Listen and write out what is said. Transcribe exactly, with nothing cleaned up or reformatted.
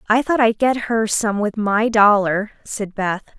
I thought I'd get her some with my dollar, said Beth.